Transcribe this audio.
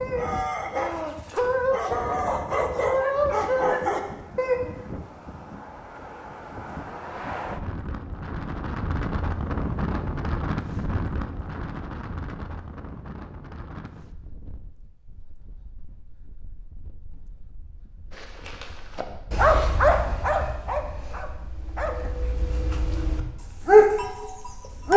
(no speech)